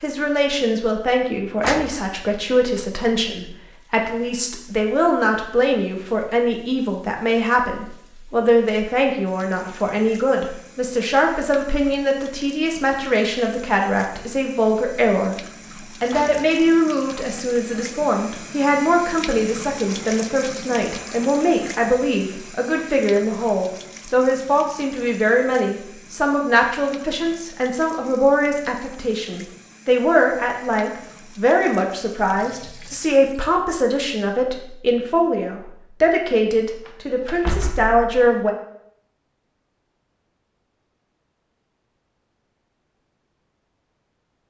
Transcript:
His relations will thank you for any such gratuitous attention; at least they will not blame you for any evil that may happen, whether they thank you or not for any good. Mr. Sharp is of opinion that the tedious maturation of the cataract is a vulgar error, and that it may be removed as soon as it is formed. He had more company the second than the first night, and will make, I believe, a good figure in the whole, though his faults seem to be very many, some of natural deficience, and some of laborious affectation. They were, at length, very much surprised to see a pompous edition of it in folio, dedicated to the Princess Dowager of Wales.